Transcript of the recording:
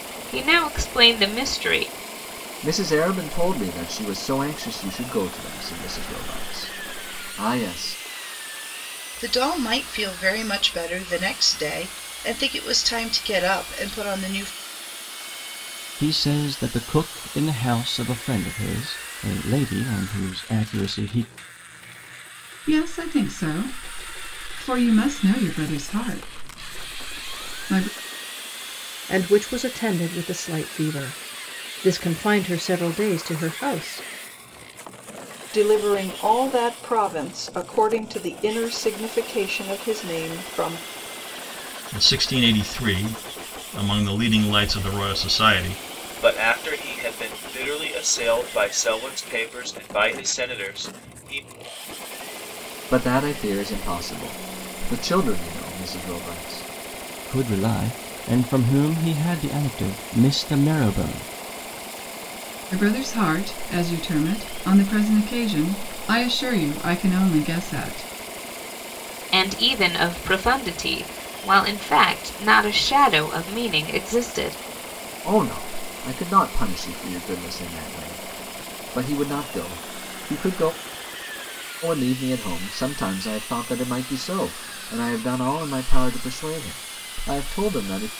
He now explained the mystery. Mrs. Arabin told me that she was so anxious you should go to them, said Mrs. Robarts. Ah, yes. The doll might feel very much better the next day and think it was time to get up and put on the new... He says that the cook in the house of a friend of his, a lady on whose accuracy he... Yes, I think so. For you must know your brother's heart. And which was attended with a slight fever. This confined her several days to her house, delivering all that province according to the inner signification of his name from... In 1683, among the leading lights of the Royal Society. But after he had been bitterly assailed by Selwyn's papers and by his senators, he... But that, I fear, is impossible. The children, you know, Mrs. Robarts, could rely, and from whom he had the anecdote, Mr. Marrowbone. My brother's heart, as you term it, on the present occasion, I assure you I can only guess at. And even of profundity, while in fact not a shadow of meaning existed. Oh no, I could not punish you for your goodness in that way. But he would not go. He could go and leave me at home. Sometimes I have thought that it might be so, and I have done all in my power to persuade him. I have told him that if